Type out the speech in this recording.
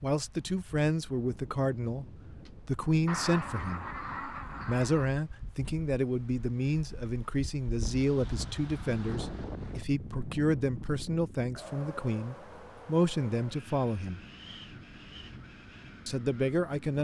Whilst the two friends were with the cardinal, the queen sent for him. Mazarin, thinking that it would be the means of increasing the zeal of his two defenders if he procured them personal thanks from the queen, motioned them to follow him. Said the beggar, "I can